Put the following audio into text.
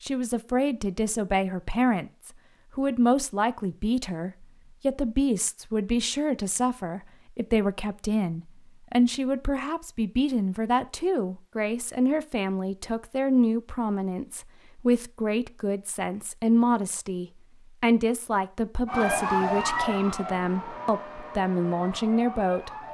She was afraid to disobey her parents, who would most likely beat her, yet the beasts would be sure to suffer if they were kept in, and she would perhaps be beaten for that too. Grace and her family took their new prominence with great good sense and modesty, and disliked the publicity which came to them, helped them in launching their boat.